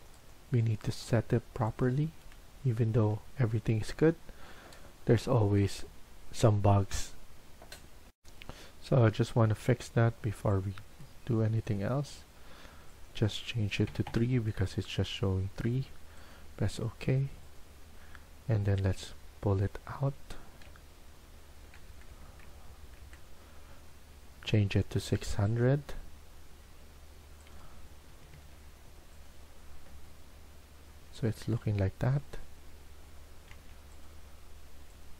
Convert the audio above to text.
we need to set it properly. Even though everything is good, there's always some bugs. So I just want to fix that before we do anything else. Just change it to 3 because it's just showing 3. Press OK, and then let's pull it out. Change it to 600. So it's looking like that.